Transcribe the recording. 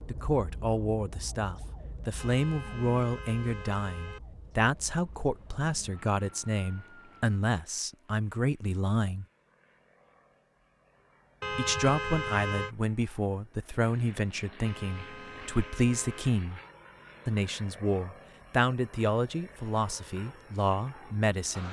The court all wore the stuff, the flame of royal anger dying. That's how court plaster got its name, unless I'm greatly lying. Each dropped one eyelid when before the throne he ventured thinking 'twould please the king. The nation's war, founded theology, philosophy, law, medicine,